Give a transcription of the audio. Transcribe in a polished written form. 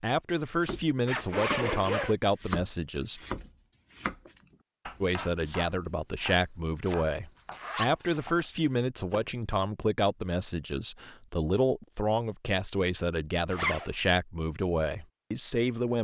after the first few minutes of watching Tom click out the messages, ways that had gathered about the shack moved away. After the first few minutes of watching Tom click out the messages, the little throng of castaways that had gathered about the shack moved away. Save the women.